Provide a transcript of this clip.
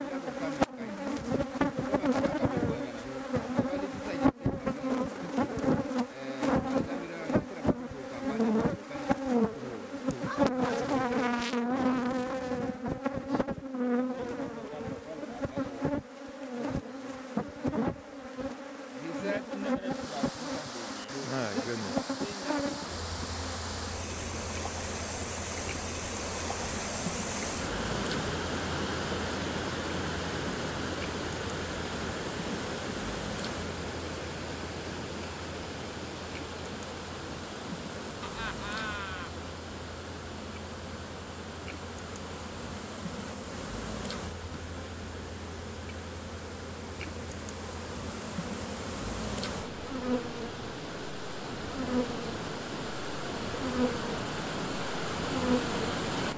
(no speech)